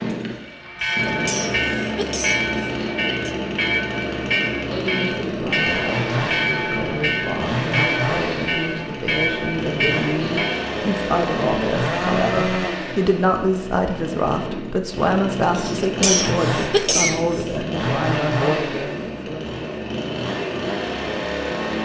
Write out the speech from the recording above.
In spite of all this, however, he did not lose sight of his raft, but swam as fast as he could towards it, on hold of it, and climbed on board again.